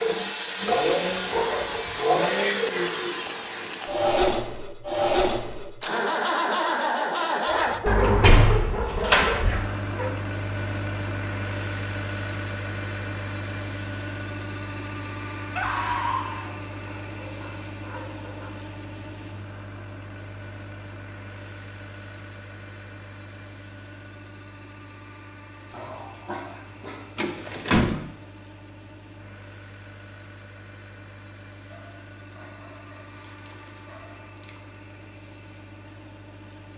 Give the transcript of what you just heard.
(no speech)